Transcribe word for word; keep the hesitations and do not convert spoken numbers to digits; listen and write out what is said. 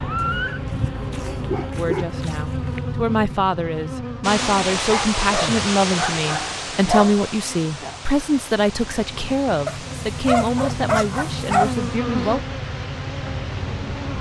were just now, to where my father is, my father so compassionate and loving to me, and tell me what you see. Presents that I took such care of, that came almost at my wish and were so dearly welcome.